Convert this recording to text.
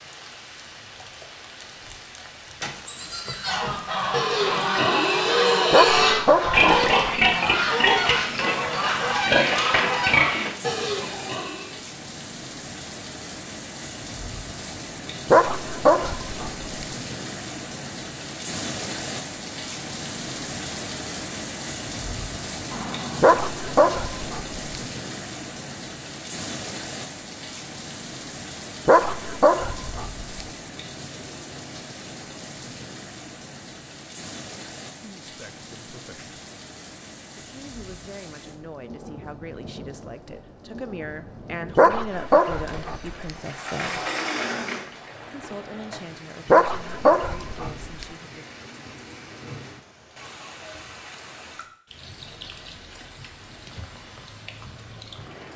Respect for the profession. The king, who was very much annoyed to see how greatly she disliked it, took a mirror, and holding it up before the unhappy princess, said, "Consult an enchanter or perch in her ear a great deal since she has lived with you."